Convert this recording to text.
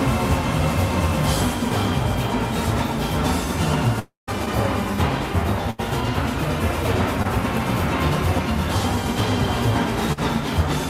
(no speech)